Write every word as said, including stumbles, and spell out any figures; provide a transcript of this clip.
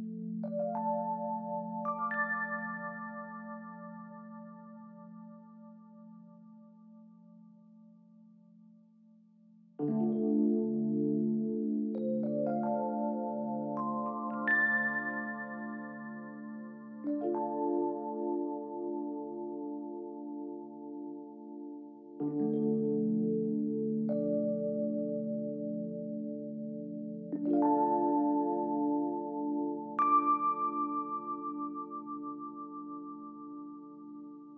(no speech)